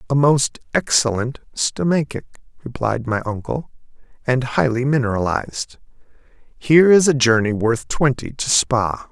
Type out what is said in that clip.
"A most excellent stomachic," replied my uncle, "and highly mineralized. Here is a journey worth 20 to Spa."